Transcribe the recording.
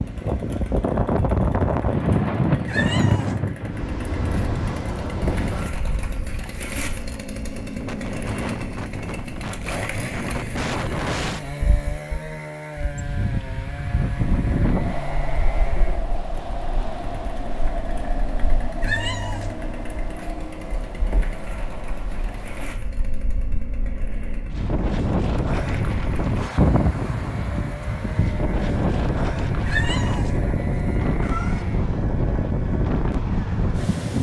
(no speech)